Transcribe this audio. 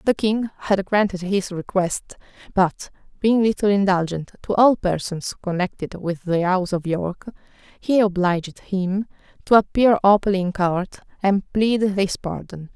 The king had granted his request, but, being little indulgent to all persons connected with the House of York, he obliged him to appear openly in court and plead his pardon.